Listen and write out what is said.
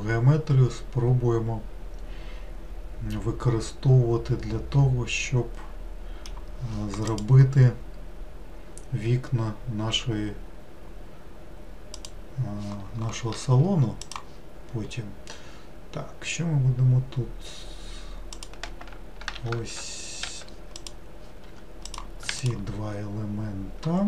Геометрію спробуємо використовувати для того, щоб зробити вікна нашого салону потім. Так, що ми будемо тут? Ось ці два елемента.